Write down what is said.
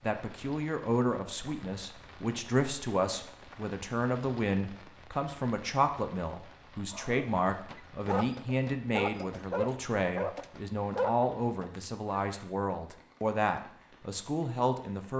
That peculiar odor of sweetness, which drifts to us with a turn of the wind, comes from a chocolate mill, whose trademark of a neat-handed maid with her little tray is known all over the civilized world. Or that a school held in the